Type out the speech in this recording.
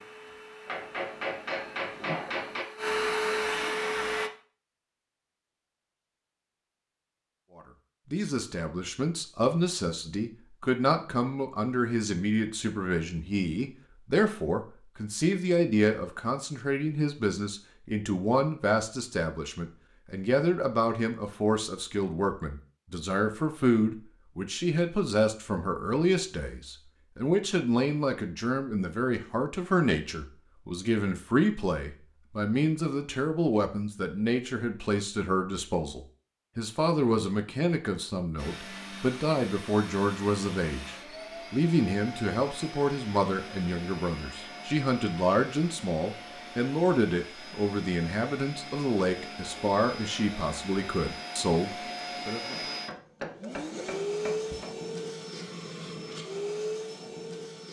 These establishments, of necessity, could not come under his immediate supervision. He, therefore, conceived the idea of concentrating his business into one vast establishment, and gathered about him a force of skilled workmen. Desire for food, which she had possessed from her earliest days, and which had lain like a germ in the very heart of her nature, was given free play by means of the terrible weapons that nature had placed at her disposal. His father was a mechanic of some note, but died before George was of age, leaving him to help support his mother and younger brothers. She hunted large and small, and lorded it over the inhabitants of the lake as far as she possibly could. So,